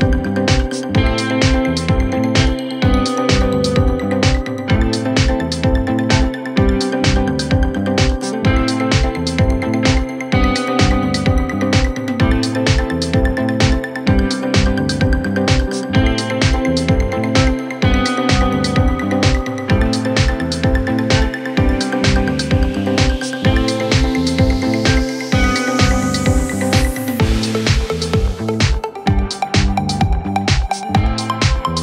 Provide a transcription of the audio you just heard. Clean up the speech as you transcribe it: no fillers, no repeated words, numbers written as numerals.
(no speech)